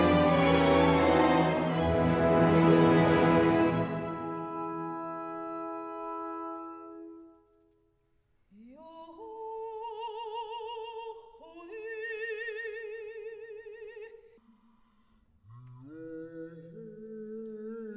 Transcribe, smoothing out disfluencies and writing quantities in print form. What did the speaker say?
(no speech)